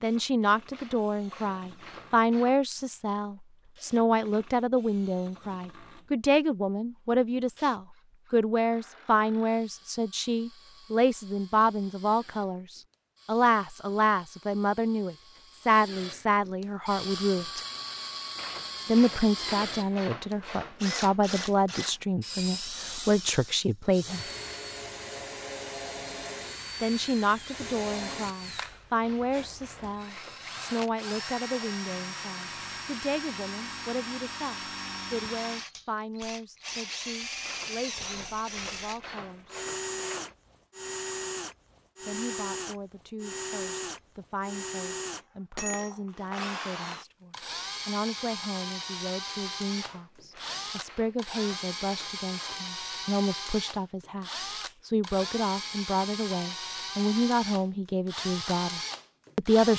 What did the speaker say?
Then she knocked at the door and cried, "Fine wares to sell." Snow White looked out of the window and cried, "Good day, good woman, what have you to sell?" "Good wares, fine wares," said she, "laces and bobbins of all colors." Alas, alas, if thy mother knew it, sadly, sadly her heart would rue it. Then the prince got down and looked at her foot, and saw by the blood that streamed from it what a trick she had played him. Then she knocked at the door and cried, "Fine wares to sell." Snow White looked out of the window and cried, "Good day, good woman, what have you to sell?" "Good wares, fine wares," said she, "laces and bobbins of all colors." Then he bought for the two first the fine clothes and pearls and diamonds laid in his store. And on his way home, as he rode through a green copse, a sprig of hazel brushed against him and almost pushed off his hat. So he broke it off and brought it away, and when he got home he gave it to his daughter. But the other